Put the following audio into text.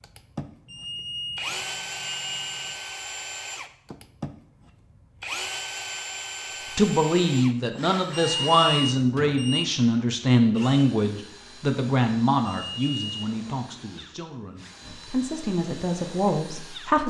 To believe that none of this wise and brave nation understand the language that the Grand Monarch uses when he talks to his children. Consisting as it does of wolves, half